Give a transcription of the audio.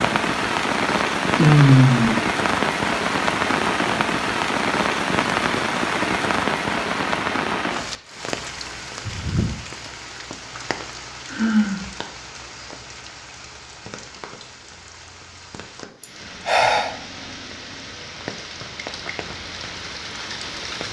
(no speech)